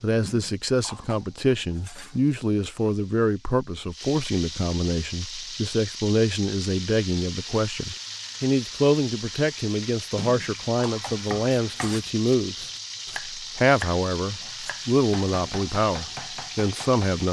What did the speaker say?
But as this excessive competition usually is for the very purpose of forcing the combination, this explanation is a begging of the question. He needs clothing to protect him against the harsher climates of the lands to which he moves. Have, however, little monopoly power, and some have none.